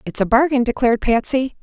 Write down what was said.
It's a bargain, declared Patsy.